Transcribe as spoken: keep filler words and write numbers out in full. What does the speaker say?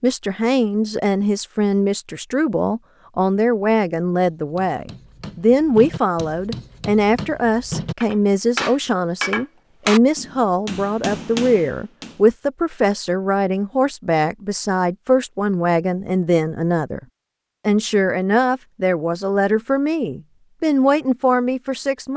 Mister Haynes and his friend Mister Struble on their wagon led the way. Then we followed, and after us came Missus O'Shaughnessy, and Miss Hull brought up the rear, with the professor riding horseback beside first one wagon and then another. And sure enough, there was a letter for me. Been waiting for me for six months.